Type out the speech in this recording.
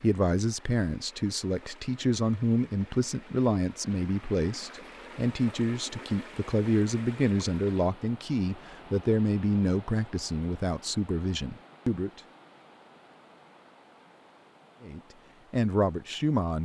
He advises parents to select teachers on whom implicit reliance may be placed, and teachers to keep the claviers of beginners under lock and key, that there may be no practicing without supervision. Schubert, and Robert Schumann